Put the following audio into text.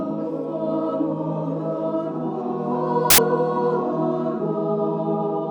(no speech)